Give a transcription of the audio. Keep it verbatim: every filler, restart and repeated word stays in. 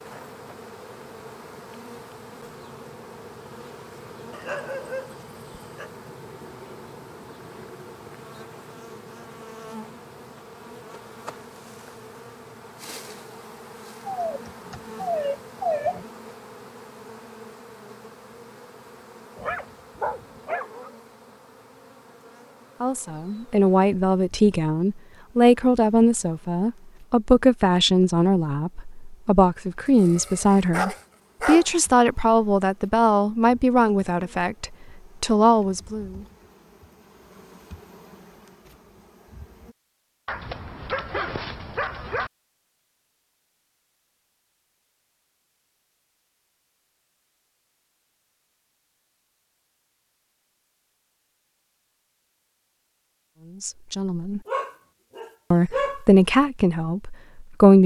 Also, in a white velvet tea gown, lay curled up on the sofa, a book of fashions on her lap, a box of creams beside her. Beatrice thought it probable that the bell might be rung without effect, till all was blue. Gentlemen. Or, then a cat can help, going to